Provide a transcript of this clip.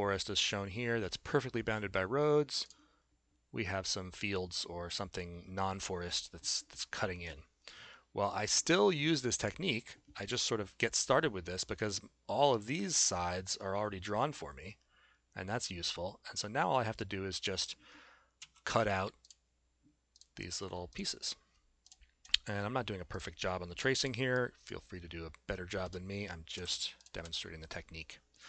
forest is shown here that's perfectly bounded by roads. We have some fields or something non-forest that's cutting in. Well, I still use this technique. I just sort of get started with this because all of these sides are already drawn for me, and that's useful. And so now all I have to do is just cut out these little pieces. And I'm not doing a perfect job on the tracing here. Feel free to do a better job than me. I'm just demonstrating the technique.